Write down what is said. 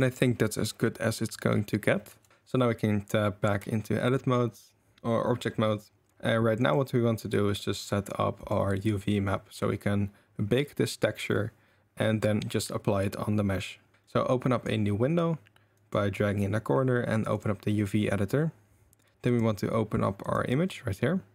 I think that's as good as it's going to get. So now we can tab back into edit mode or object mode. Right now what we want to do is just set up our UV map so we can bake this texture and then just apply it on the mesh. So open up a new window by dragging in a corner and open up the UV editor. Then we want to open up our image right here.